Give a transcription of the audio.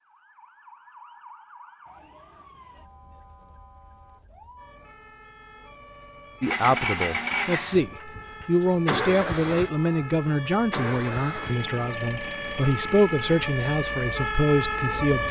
Applicable. Let's see. You were on the staff of the late lamented Governor Johnson, were you not, Mr. Osborne? When he spoke of searching the house for a supposed concealed